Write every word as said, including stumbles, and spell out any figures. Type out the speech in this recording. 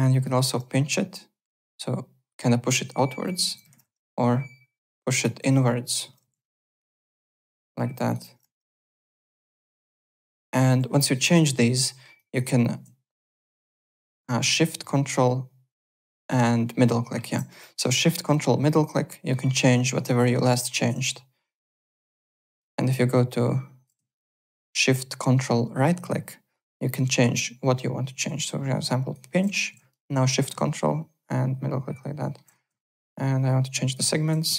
And you can also pinch it. So kind of push it outwards or push it inwards like that. And once you change these, you can uh, shift control and middle click, yeah. So shift control middle click, you can change whatever you last changed. And if you go to shift control right click, you can change what you want to change. So for example, pinch, now shift control and middle click like that. And I want to change the segments.